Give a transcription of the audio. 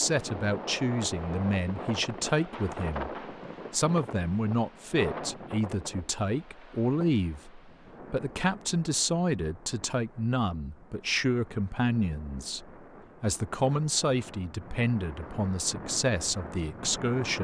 set about choosing the men he should take with him. Some of them were not fit either to take or leave, but the captain decided to take none but sure companions, as the common safety depended upon the success of the excursion.